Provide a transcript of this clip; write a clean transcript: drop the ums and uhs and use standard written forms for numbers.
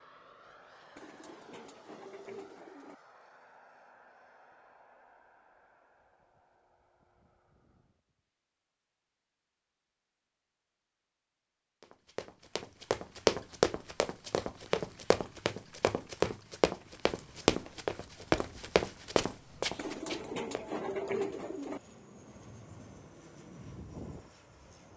(no speech)